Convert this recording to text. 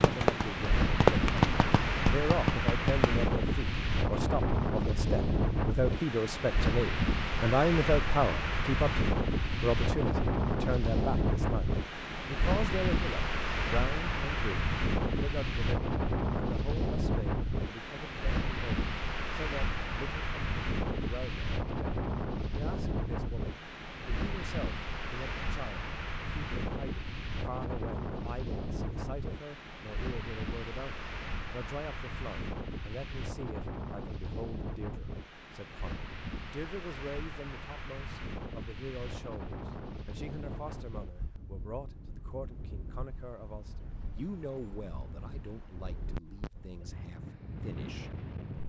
thereof without bending at their feet, or stopping upon their step, without heed or respect to me, and I am without power to keep up to them, for opportunity, to turn them back this night. Because their intellect, round and good, could not deliver, and the whole thus made will be covered carefully over, so that little comfort may dwell there altogether. He asked this woman, if you yourself bring up the child, to keep her in hiding, far away, where I will not see a sight of her, nor ear hear a word about her, nor dry up the flood, and let me see if I can behold Deirdre, said Conall. Deirdre was raised on the topmost of the hero's shoulders, and she and her foster mother were brought to the court of King Connachar of Ulster. You know well that I don't like to leave things half finished.